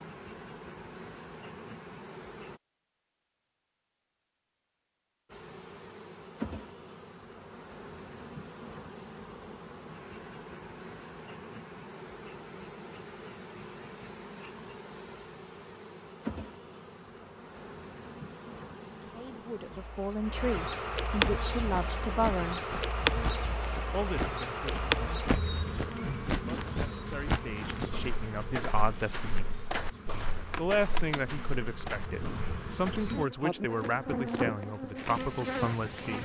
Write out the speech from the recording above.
Wood of a fallen tree, in which he loved to burrow. All this against the necessary stage in the shaping of his odd destiny. The last thing that he could have expected, something towards which they were rapidly sailing over the tropical sunlit sea.